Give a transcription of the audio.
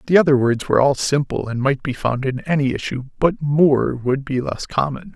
The other words were all simple and might be found in any issue, but more would be less common.